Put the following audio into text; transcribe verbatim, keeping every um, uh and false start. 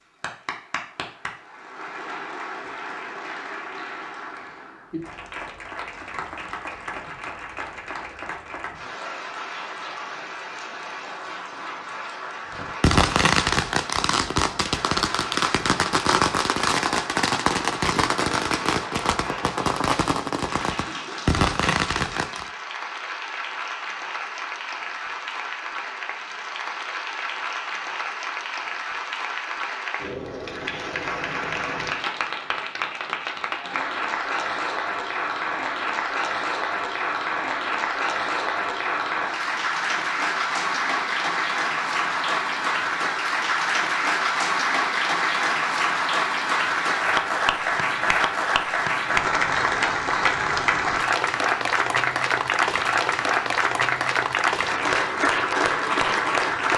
(no speech)